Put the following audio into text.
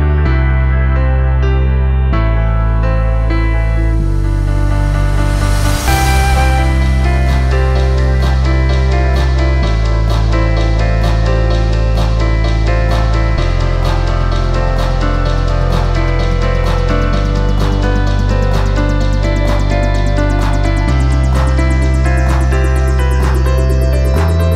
(no speech)